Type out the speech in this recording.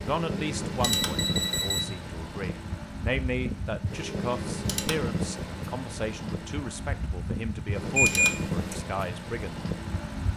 on at least one point all seem to agree, namely that Chichikov's appearance and conversation were too respectable for him to be a forger or a disguised brigand.